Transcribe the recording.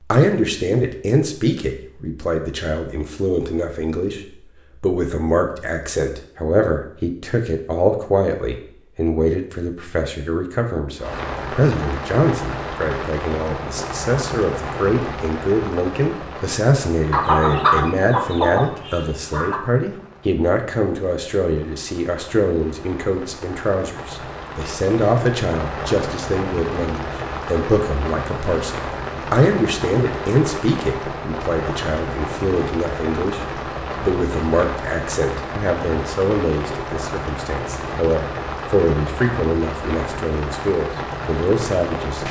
"I understand it and speak it," replied the child in fluent enough English, but with a marked accent. However, he took it all quietly and waited for the professor to recover himself. "President Johnson," cried Paganel, "the successor of the great and good Lincoln, assassinated by a mad fanatic of the slave party?" He had not come to Australia to see Australians in coats and trousers. They send off a child just as they would members, and book him like a parson. "I understand it and speak it," replied the child in fluent enough English, but with a marked accent. I have been so amazed at this circumstance, however, for it is frequent enough in Australian schools. The little savages